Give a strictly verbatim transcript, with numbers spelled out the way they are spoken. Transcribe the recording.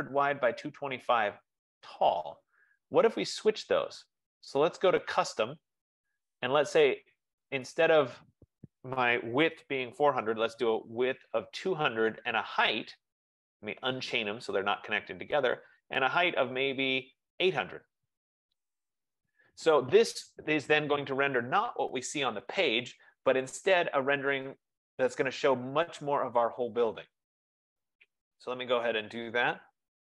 wide by two twenty-five tall. What if we switch those? So let's go to custom, and let's say instead of my width being four hundred, let's do a width of two hundred and a height. Let me unchain them so they're not connected together, and a height of maybe eight hundred. So this is then going to render not what we see on the page, but instead a rendering that's going to show much more of our whole building. So let me go ahead and do that.